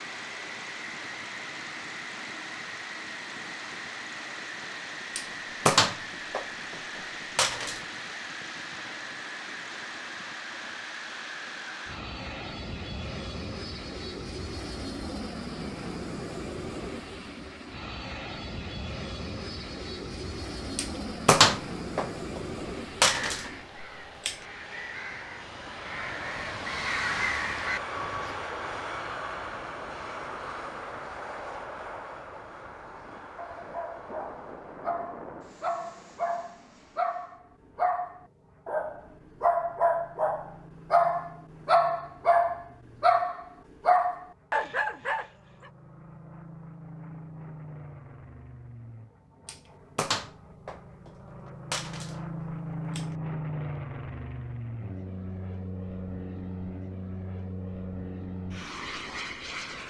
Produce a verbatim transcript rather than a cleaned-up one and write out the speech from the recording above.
(no speech)